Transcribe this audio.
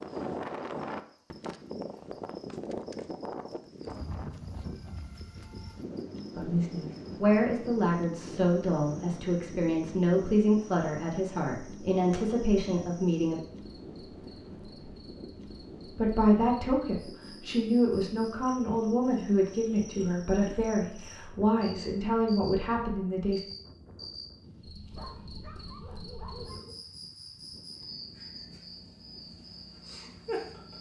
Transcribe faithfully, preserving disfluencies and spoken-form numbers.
Where is the laggard so dull as to experience no pleasing flutter at his heart in anticipation of meeting? But by that token, she knew it was no common old woman who had given it to her, but a fairy, wise in telling what would happen in the days.